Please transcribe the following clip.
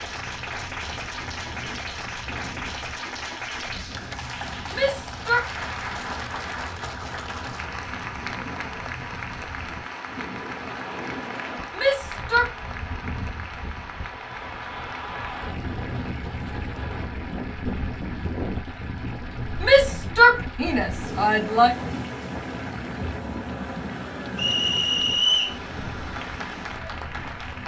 Mr. Mr. Mr. Penis, I'd like...